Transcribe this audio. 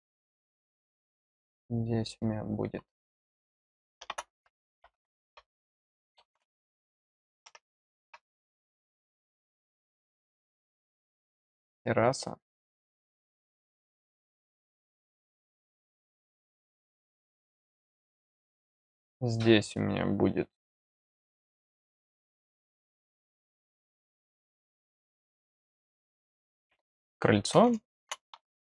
Здесь у меня будет терраса. Здесь у меня будет крыльцо.